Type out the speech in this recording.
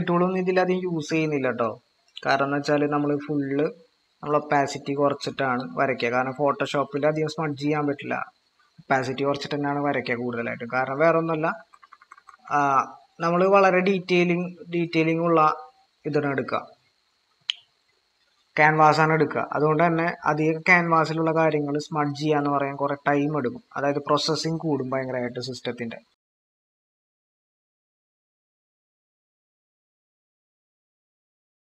ടൂളൊന്നും ഇതിലധികം use ചെയ്യുന്നില്ല കേട്ടോ. കാരണം എന്ന് വെച്ചാൽ നമ്മൾ ഫുള്ള് നമ്മൾ ഒപ്പാസിറ്റി കുറച്ചിട്ടാണ് വരയ്ക്കുക. കാരണം ഫോട്ടോഷോപ്പിൽ അധികം സ്മഡ്ജ് ചെയ്യാൻ പറ്റില്ല, ഒപ്പാസിറ്റി കുറച്ചിട്ട് തന്നെയാണ് വരയ്ക്കുക കൂടുതലായിട്ടും. കാരണം വേറെ ഒന്നുമല്ല, നമ്മൾ വളരെ ഡീറ്റെയിലിംഗ് ഉള്ള ഇതാണ് എടുക്കുക, ക്യാൻവാസാണ് എടുക്കുക. അതുകൊണ്ട് തന്നെ അധികം ക്യാൻവാസിലുള്ള കാര്യങ്ങൾ സ്മഡ്ജ് ചെയ്യാന്ന് പറയാൻ കുറേ ടൈം എടുക്കും. അതായത് പ്രോസസ്സിങ് കൂടും ഭയങ്കരമായിട്ട് സിസ്റ്റത്തിൻ്റെ.